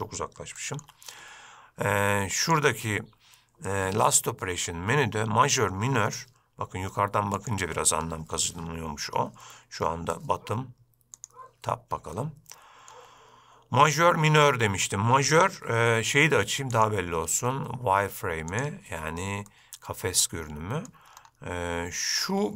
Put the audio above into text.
Çok uzaklaşmışım. Şuradaki last operation menüde majör, minör. Bakın yukarıdan bakınca biraz anlam kazanılıyormuş o. Şu anda bottom, top bakalım. Majör, minör demiştim. Majör şeyi de açayım daha belli olsun. Wireframe'i yani kafes görünümü. Şu